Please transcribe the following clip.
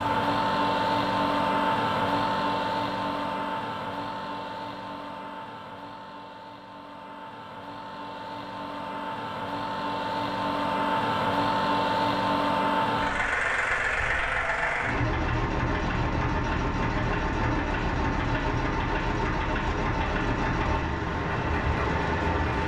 (no speech)